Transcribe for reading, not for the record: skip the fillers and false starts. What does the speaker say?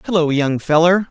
Hello, young feller.